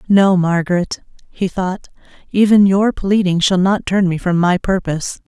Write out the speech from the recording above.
No, Margaret, he thought, even your pleading shall not turn me from my purpose.